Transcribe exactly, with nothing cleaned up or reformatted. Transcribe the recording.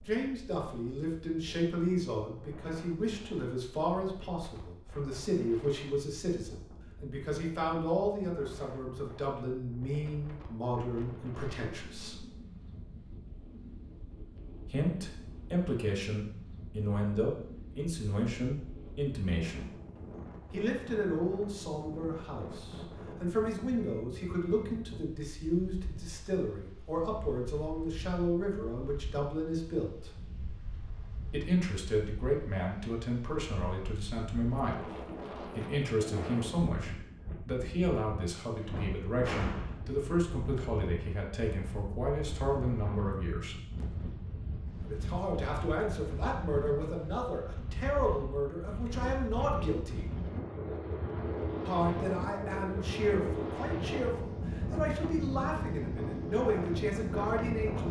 James Duffy lived in Chapelizod because he wished to live as far as possible from the city of which he was a citizen, and because he found all the other suburbs of Dublin mean, modern, and pretentious. Hint, implication, innuendo, insinuation, intimation. He lived in an old, sombre house, and from his windows he could look into the disused distillery or upwards along the shallow river on which Dublin is built. It interested the great man to attend personally to the Sanctum Mile. It interested him so much that he allowed this hobby to give a direction to the first complete holiday he had taken for quite a startling number of years. It's hard to have to answer for that murder with another, a terrible murder of which I am not guilty. Hard that I am cheerful, quite cheerful, that I shall be laughing in a minute, knowing that she has a guardian angel